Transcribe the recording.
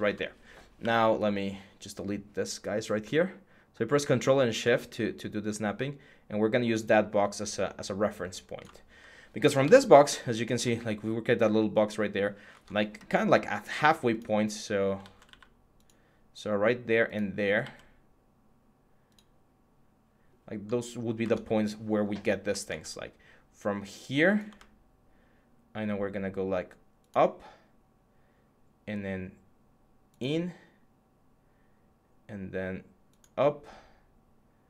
right there. Now let me just delete this guys right here. So we press Control and Shift to do the snapping, and we're going to use that box as a reference point. Because from this box, as you can see, like we work at that little box right there, like kind of like at halfway points. So right there and there, like those would be the points where we get these things. Like from here, I know we're gonna go like up, and then in, and then up,